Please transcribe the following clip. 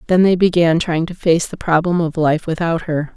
Then they began trying to face the problem of life without her.